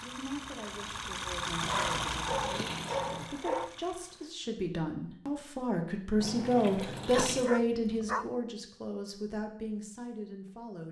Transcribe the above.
But justice should be done. How far could Percy go, thus arrayed in his gorgeous clothes, without being sighted and followed?